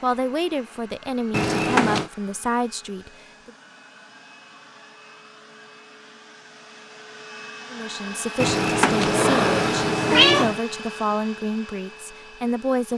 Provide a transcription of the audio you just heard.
While they waited for the enemy to come up from the side street, sufficient to stay the siege, ran over to the fallen Green Breeks, and the boys